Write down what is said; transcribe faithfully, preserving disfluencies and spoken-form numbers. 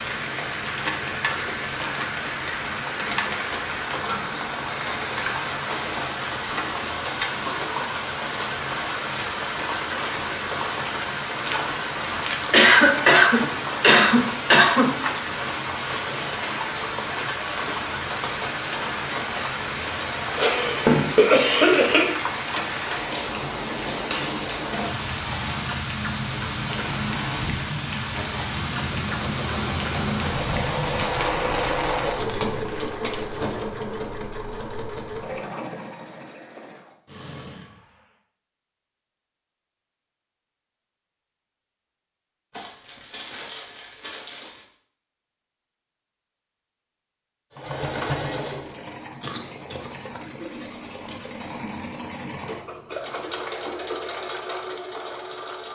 (no speech)